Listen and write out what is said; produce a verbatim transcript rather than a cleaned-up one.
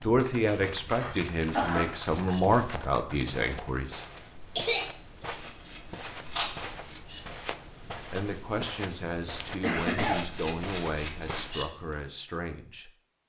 Dorothy had expected him to make some remark about these inquiries, and the questions as to when he was going away had struck her as strange.